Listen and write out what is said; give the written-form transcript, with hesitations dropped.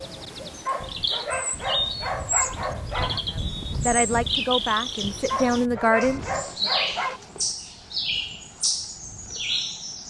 That I'd like to go back and sit down in the garden.